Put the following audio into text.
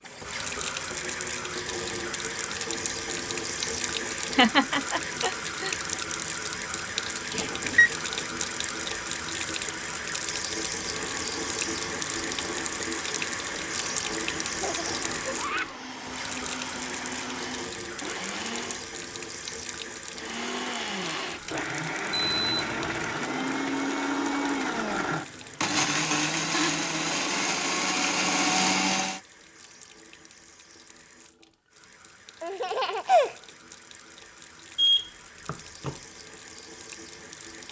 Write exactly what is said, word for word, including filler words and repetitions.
(no speech)